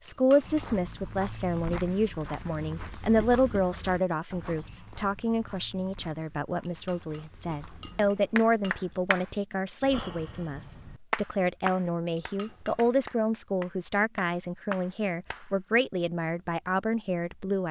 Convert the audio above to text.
School was dismissed with less ceremony than usual that morning, and the little girls started off in groups, talking and questioning each other about what Miss Rosalie had said. "We know that northern people want to take our slaves away from us," declared Eleanor Mayhew, the oldest girl in school, whose dark eyes and curling hair were greatly admired by auburn-haired, blue-eyed